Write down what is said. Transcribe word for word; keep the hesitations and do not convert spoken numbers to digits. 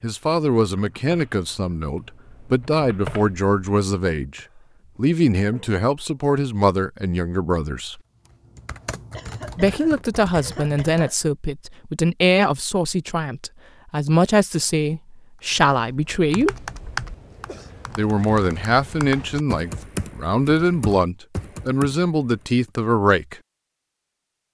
His father was a mechanic of some note, but died before George was of age, leaving him to help support his mother and younger brothers. Becky looked at her husband and then at Sir Pitt with an air of saucy triumph, as much as to say, "Shall I betray you?" They were more than half an inch in length, rounded and blunt, and resembled the teeth of a rake.